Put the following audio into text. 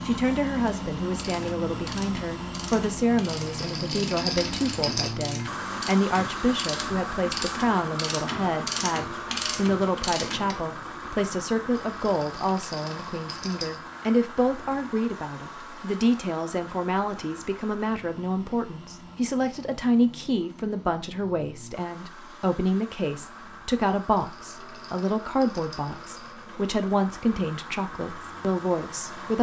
She turned to her husband, who was standing a little behind her, for the ceremonies in the cathedral had been twofold that day, and the archbishop, who had placed the crown on the little head, had, in the little private chapel, placed a circlet of gold also on the queen's finger. And if both are agreed about it, the details and formalities become a matter of no importance. He selected a tiny key from the bunch at her waist and, opening the case, took out a little cardboard box, which had once contained chocolates. With